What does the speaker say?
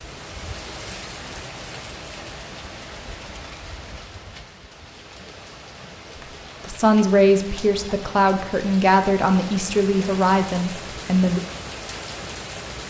The sun's rays pierced the cloud curtain gathered on the easterly horizon, and the